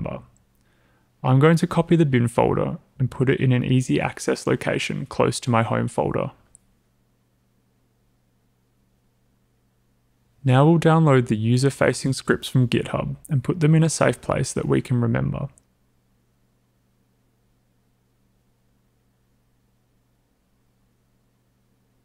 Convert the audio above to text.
I'm going to copy the bin folder and put it in an easy access location close to my home folder. Now we'll download the user-facing scripts from GitHub and put them in a safe place that we can remember.